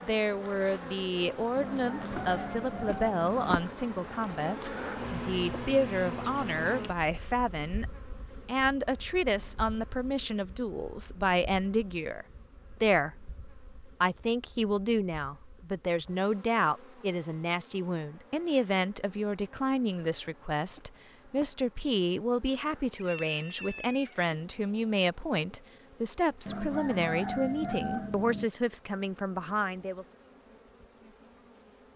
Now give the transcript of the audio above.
There were the Ordonnance of Philip le Bel on single combat, the Theatre of Honour by Favyn, and a treatise on the permission of duels by Andiguier. There, I think he will do now, but there's no doubt it is a nasty wound. In the event of your declining this request, Mr. P. will be happy to arrange with any friend whom you may appoint the steps preliminary to a meeting. The horse's hoofs coming from behind, they will...